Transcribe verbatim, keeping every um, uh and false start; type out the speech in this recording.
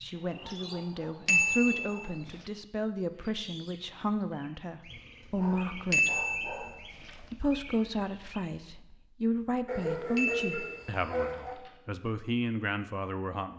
She went to the window and threw it open to dispel the oppression which hung around her. Oh, Margaret, the post goes out at five. You will ride by it, won't you? I will. As both he and grandfather were hunting,